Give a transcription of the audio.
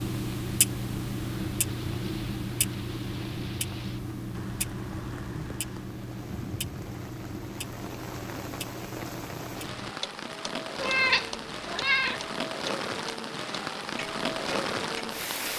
(no speech)